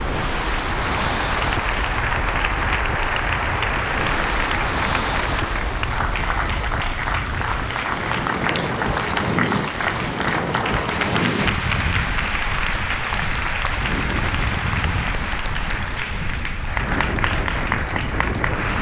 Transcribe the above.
(no speech)